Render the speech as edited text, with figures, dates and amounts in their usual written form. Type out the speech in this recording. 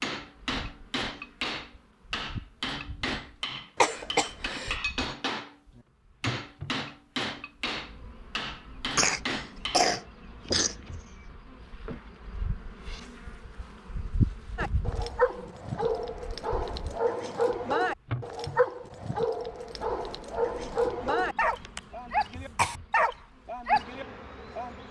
(no speech)